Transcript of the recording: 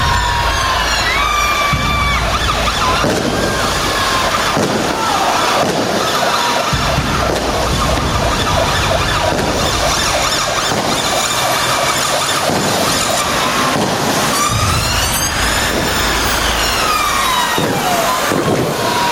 (no speech)